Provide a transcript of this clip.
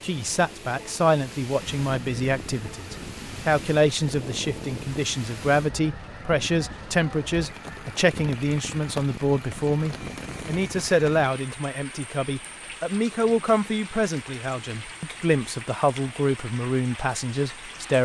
She sat back, silently watching my busy activities. Calculations of the shifting conditions of gravity, pressures, temperatures, a checking of the instruments on the board before me. Anita said aloud into my empty cubby, "Miko will come for you presently, Haljan." A glimpse of the huddled group of maroon passengers, staring